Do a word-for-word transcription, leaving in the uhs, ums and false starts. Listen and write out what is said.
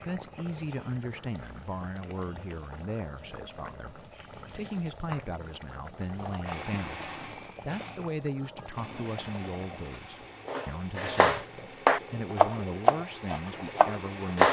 That's easy to understand, barring a word here and there, says Father, taking his pipe out of his mouth and laying the candle. That's the way they used to talk to us in the old days, down to the sea. And it was one of the worst things we ever were